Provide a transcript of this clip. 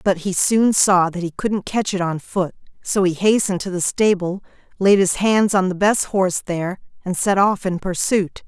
but he soon saw that he couldn't catch it on foot, so he hastened to the stable, laid his hands on the best horse there, and set off in pursuit.